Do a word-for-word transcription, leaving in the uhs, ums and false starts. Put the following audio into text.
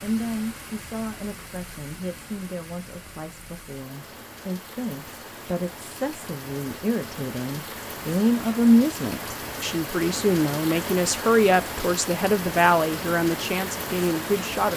And then he saw an expression he had seen there once or twice before, a faint but excessively irritating gleam of amusement. Pretty soon, though, making us hurry up towards the head of the valley here on the chance of getting a good shot of